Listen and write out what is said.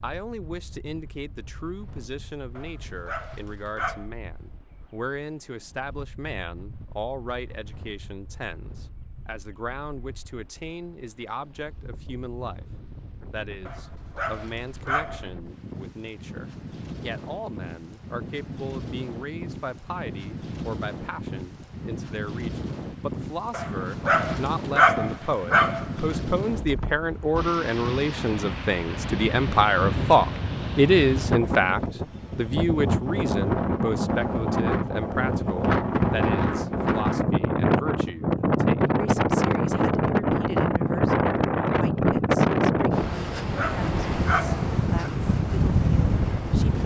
I only wish to indicate the true position of nature in regard to man, wherein to establish man all right education tends, as the ground which to attain is the object of human life, that is, of man's connection with nature. Yet all men are capable of being raised by piety or by passion into their region. But the philosopher, not less than the poet, postpones the apparent order and relations of things to the empire of thought. It is, in fact, the view which reason, both speculative and practical, that is, philosophy and virtue, take. The recent series had to be repeated in reverse order. White bits, springing leaf, that was Ruth's, that was Little Field. She